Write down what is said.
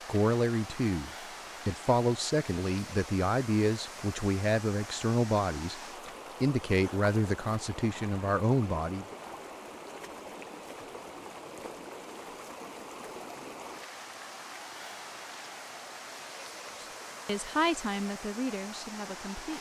Corollary 2. It follows, secondly, that the ideas which we have of external bodies indicate rather the constitution of our own body. It is high time that the reader should have a complete